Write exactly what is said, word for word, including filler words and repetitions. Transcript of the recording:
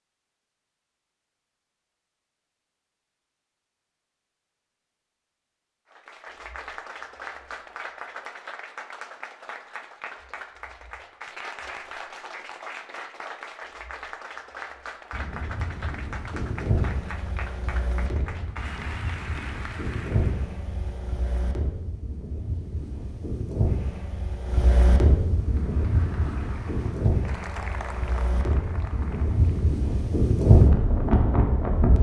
(no speech)